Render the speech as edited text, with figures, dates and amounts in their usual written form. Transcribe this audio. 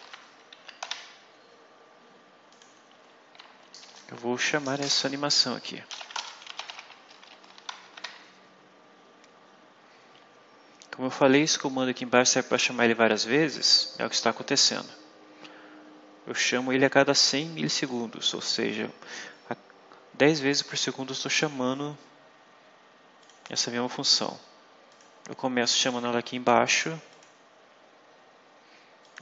Eu vou chamar essa animação aqui. Como eu falei, esse comando aqui embaixo serve para chamar ele várias vezes. É o que está acontecendo. Eu chamo ele a cada 100 milissegundos, ou seja, 10 vezes por segundo eu estou chamando essa mesma função. Eu começo chamando ela aqui embaixo.